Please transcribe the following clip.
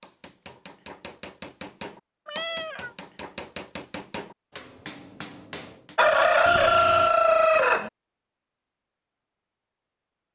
(no speech)